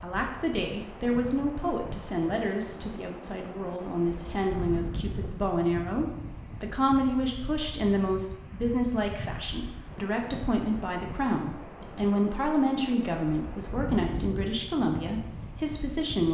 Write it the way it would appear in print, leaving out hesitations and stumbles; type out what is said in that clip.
Alack the day, there was no poet to send letters to the outside world on this handling of Cupid's bow and arrow. The comedy was pushed in the most businesslike fashion, direct appointment by the Crown, and when parliamentary government was organized in British Columbia his position